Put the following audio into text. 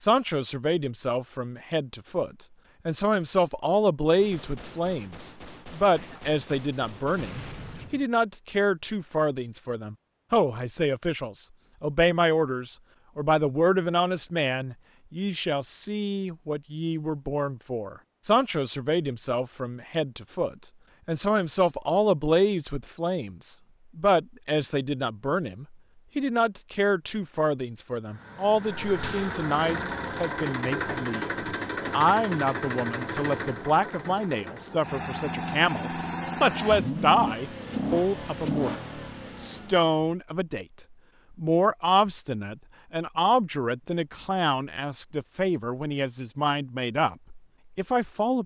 Sancho surveyed himself from head to foot, and saw himself all ablaze with flames. But, as they did not burn him, he did not care 2 farthings for them. "Ho, I say, officials, obey my orders, or by the word of an honest man, ye shall see what ye were born for." Sancho surveyed himself from head to foot, and saw himself all ablaze with flames. But, as they did not burn him, he did not care 2 farthings for them. "All that you have seen tonight has been make-believe. I'm not the woman to let the black of my nails suffer for such a camel, much less die. Bull of a mortar, stone of a date, more obstinate and obdurate than a clown asked a favor when he has his mind made up. If I fall